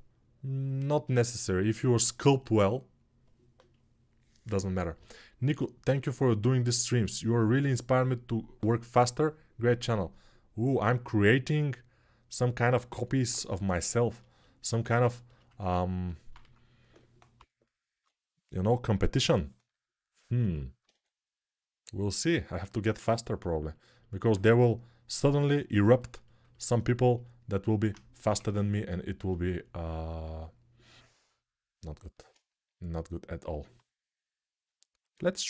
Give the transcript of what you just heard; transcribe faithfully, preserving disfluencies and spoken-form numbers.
Not necessary. If you sculpt well, doesn't matter. Nico, thank you for doing these streams. You are really inspiring me to work faster. Great channel. Ooh, I'm creating some kind of copies of myself. Some kind of, um, you know, competition. Hmm. We'll see. I have to get faster probably. Because there will suddenly erupt some people that will be faster than me, and it will be uh, not good. Not good at all. Let's